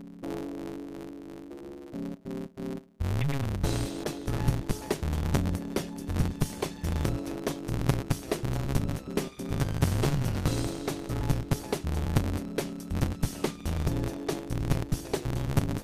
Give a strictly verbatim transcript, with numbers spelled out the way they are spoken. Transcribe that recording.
(no speech)